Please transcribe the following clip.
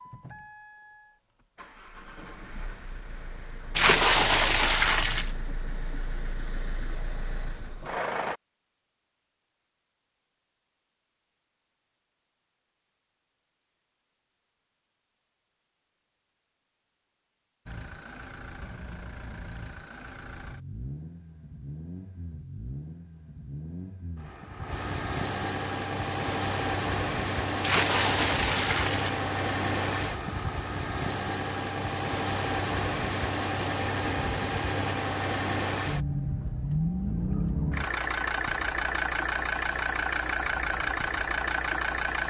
(no speech)